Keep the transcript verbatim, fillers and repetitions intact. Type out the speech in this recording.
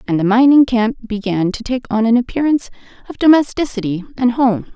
and the mining camp began to take on an appearance of domesticity and home.